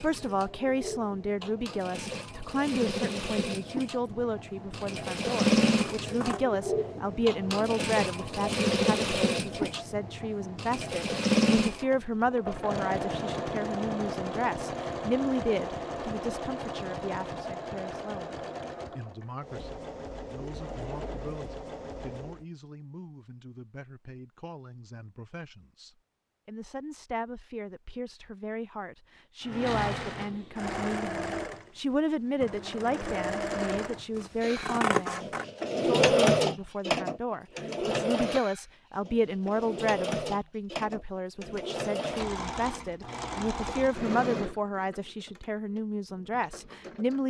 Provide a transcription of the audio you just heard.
First of all, Carrie Sloane dared Ruby Gillis to climb to a certain point in the huge old willow tree before the front door, which Ruby Gillis, albeit in mortal dread of the fat-eared caterpillars with which said tree was infested, and with the fear of her mother before her eyes if she should tear her new muslin dress, nimbly did, to the discomfiture of the aforesaid Carrie Sloane. In a democracy, those of more ability can more easily move into the better-paid callings and professions. In the sudden stab of fear that pierced her very heart, she realized that Anne had come to meet her. She would have admitted that she liked Anne, nay, that she was very fond of Anne, before the front door, which Ruby Gillis, albeit in mortal dread of the fat green caterpillars with which said tree was infested, and with the fear of her mother before her eyes if she should tear her new muslin dress, nimbly